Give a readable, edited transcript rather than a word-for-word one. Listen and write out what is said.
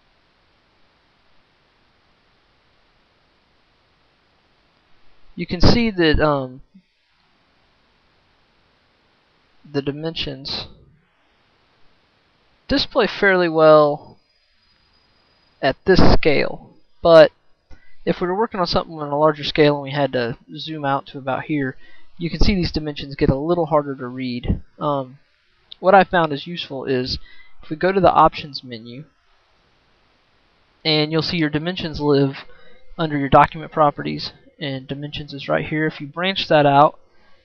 you can see that the dimensions display fairly well at this scale, but if we were working on something on a larger scale and we had to zoom out to about here, you can see these dimensions get a little harder to read. What I found is useful is if we go to the options menu, and you'll see your dimensions live under your document properties, and dimensions is right here. If you branch that out